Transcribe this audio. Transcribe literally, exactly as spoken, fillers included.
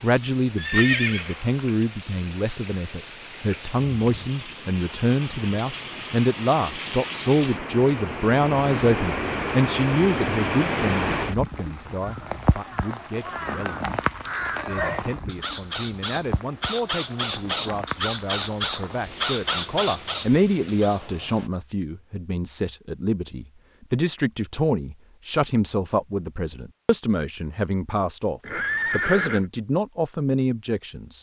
Gradually the breathing of the kangaroo became less of an effort. Her tongue moistened and returned to the mouth, and at last Dot saw with joy the brown eyes open, and she knew that her good friend was not going to die, but would get well again. He stared intently at Fantine, and added, once more taking into his grasp Jean Valjean's cravat, shirt, and collar. Immediately after Champmathieu had been set at liberty, the district attorney shut himself up with the president. The first emotion having passed off, the president did not offer many objections.